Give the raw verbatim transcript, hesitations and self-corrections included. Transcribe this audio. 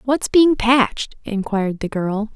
"What's being patched?" inquired the girl.